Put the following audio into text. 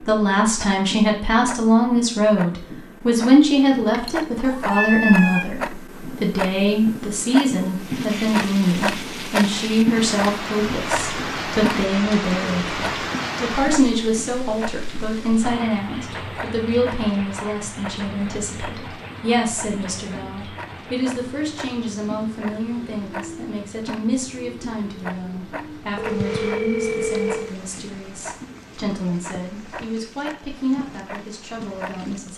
The last time she had passed along this road was when she had left it with her father and mother. The day, the season, had been gloomy, and she herself hopeless, but they were there. The parsonage was so altered, both inside and out, that the real pain was less than she had anticipated. "Yes," said Mr. Dodd, "it is the first changes among familiar things that make such a mystery of time to the young. Afterwards we lose the sense of the mysterious." Gentleman said he was quite picking up after his trouble about Mrs.